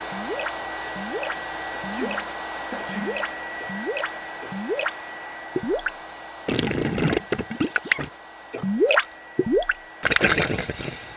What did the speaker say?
(no speech)